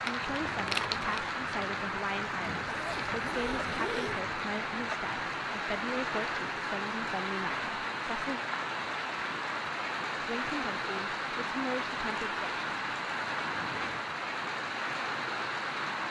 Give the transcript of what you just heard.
In 1927, attached inside of the Hawaiian Islands, brigadier Captain Cook met his death on February 14, 1779, crossing Lincoln Country with submerged attempted destruction.